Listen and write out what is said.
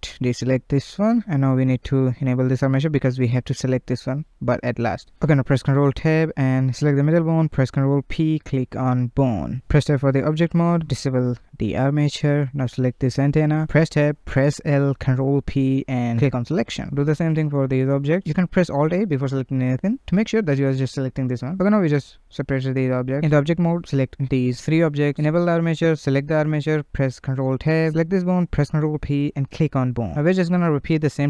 deselect this one, and now we need to enable this measure because we have to select this one, but at last. Okay, now press Ctrl Tab and select the middle bone, press Ctrl P, click on bone. Press Tab for the object mode, disable the armature. Now select this antenna, press Tab, press L, Ctrl P, and click on selection. Do the same thing for these objects. You can press Alt A before selecting anything to make sure that you are just selecting this one. Okay, now we just separated these objects. In the object mode, select these 3 objects, enable the armature, select the armature, press Ctrl Tab, select this bone, press Ctrl P, and click on bone. Now we're just gonna repeat the same